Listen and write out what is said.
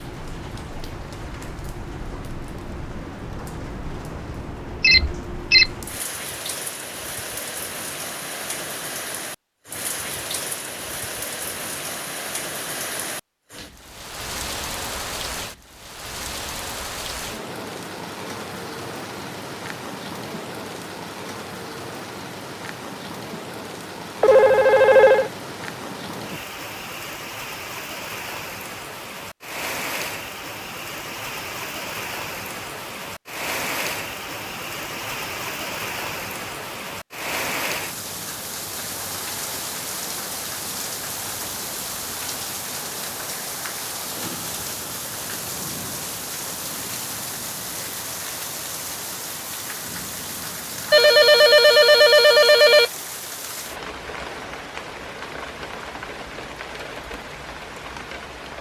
(no speech)